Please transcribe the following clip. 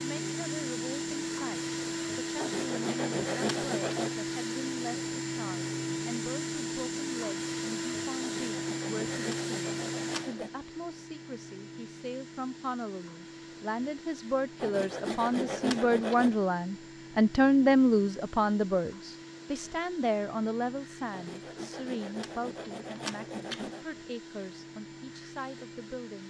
Many other revolting sights, such as the remains of employees that had been left to starve, and birds with broken legs and deformed beaks, were to be seen. With the utmost secrecy he sailed from Honolulu, landed his bird killers upon the seabird wonderland, and turned them loose upon the birds. They stand there on the level sand, serene, bulky, and immaculate, 100 acres on each side of the building